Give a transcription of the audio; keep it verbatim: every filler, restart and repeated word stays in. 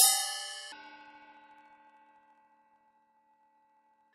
(no speech)